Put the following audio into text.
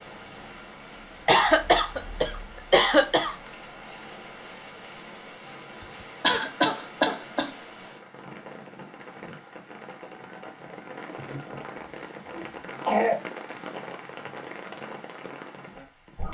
(no speech)